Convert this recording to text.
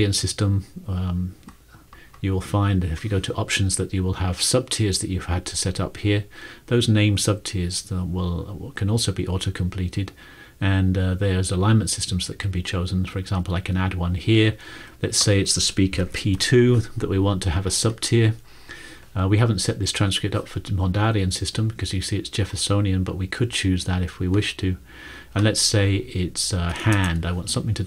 system, you will find if you go to options that you will have sub-tiers that you've had to set up here. Those name sub-tiers can also be auto-completed, and there's alignment systems that can be chosen. For example, I can add one here. Let's say it's the speaker P2 that we want to have a sub-tier. We haven't set this transcript up for Mondarian system because you see it's Jeffersonian, but we could choose that if we wish to. And let's say it's hand. I want something to